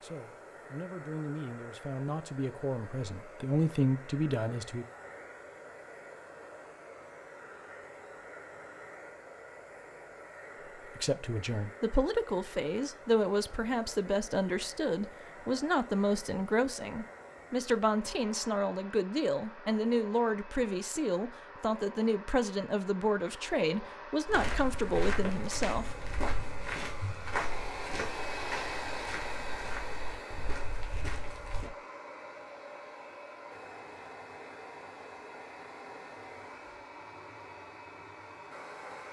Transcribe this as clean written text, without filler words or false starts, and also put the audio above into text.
So, whenever during the meeting there was found not to be a quorum present, the only thing to be done is to except to adjourn. The political phase, though it was perhaps the best understood, was not the most engrossing. Mr. Bonteen snarled a good deal, and the new Lord Privy Seal thought that the new president of the Board of Trade was not comfortable within himself.